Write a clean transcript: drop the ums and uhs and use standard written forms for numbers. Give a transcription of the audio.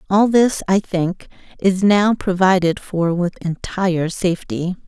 All this, I think, is now provided for with entire safety.